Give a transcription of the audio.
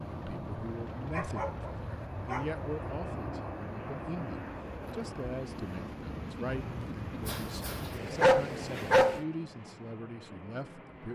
people who were method and yet were offensive and open ended, just as to make the balance right. Sometimes some of the beauties and celebrities who left